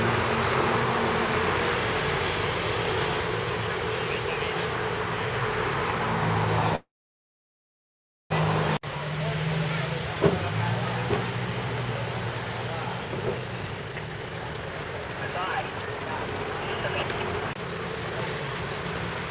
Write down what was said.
(no speech)